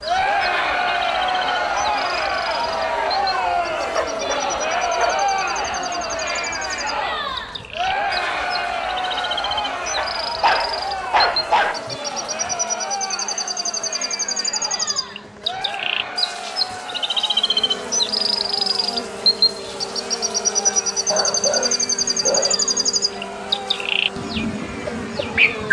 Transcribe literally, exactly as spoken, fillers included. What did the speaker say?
(no speech)